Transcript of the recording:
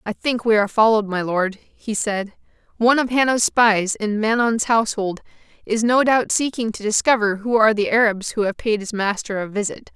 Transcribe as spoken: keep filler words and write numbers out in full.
"I think we are followed, my lord," he said. "One of Hanno's spies in Manon's household is no doubt seeking to discover who are the Arabs who have paid his master a visit."